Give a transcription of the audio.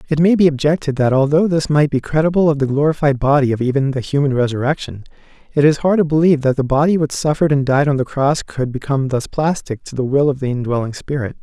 It may be objected that although this might be credible of the glorified body of even the human resurrection, it is hard to believe that the body which suffered and died on the cross could become thus plastic to the will of the indwelling Spirit.